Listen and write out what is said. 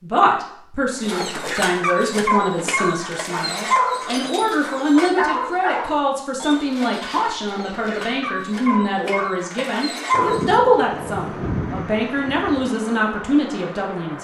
But, pursued Danglars with one of his sinister smiles, an order for unlimited credit calls for something like caution on the part of the banker to whom that order is given. You double that sum. A banker never loses an opportunity of doubling his